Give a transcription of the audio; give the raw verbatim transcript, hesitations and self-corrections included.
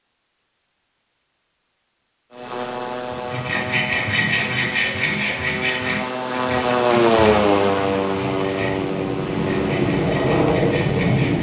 (no speech)